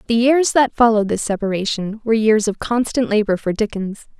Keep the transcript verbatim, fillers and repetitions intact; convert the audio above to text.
The years that followed this separation were years of constant labor for Dickens.